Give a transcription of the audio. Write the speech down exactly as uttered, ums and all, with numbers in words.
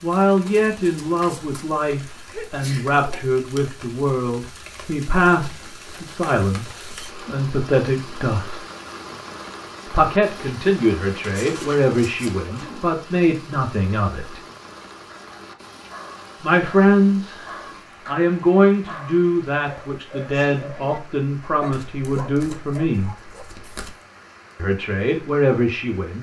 While yet in love with life and raptured with the world, we passed to silence and pathetic dust. Paquette continued her trade wherever she went, but made nothing of it. My friends, I am going to do that which the dead often promised he would do for me. Her trade wherever she went,